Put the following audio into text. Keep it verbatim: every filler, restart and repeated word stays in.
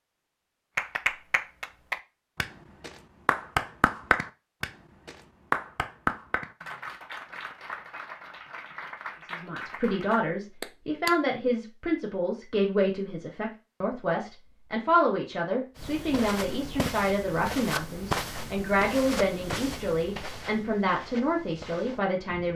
Mott's pretty daughters, he found that his principles gave way to his effect northwest and follow each other, sweeping down the eastern side of the Rocky Mountains and gradually bending easterly, and from that to northeasterly by the time they